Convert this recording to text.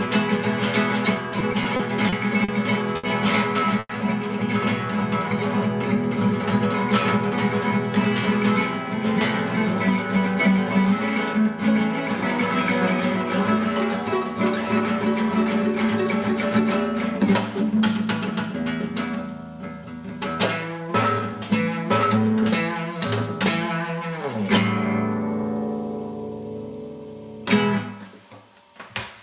(no speech)